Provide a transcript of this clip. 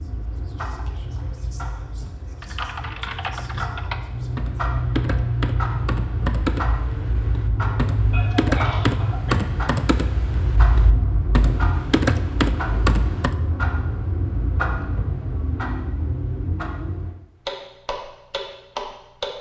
(no speech)